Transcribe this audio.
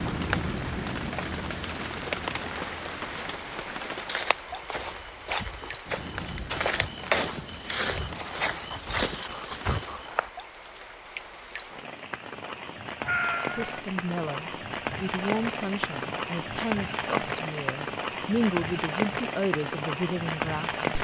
Crisp and mellow, with warm sunshine and a tang of frost in the air, mingled with the woodsy odours of the withering grasses.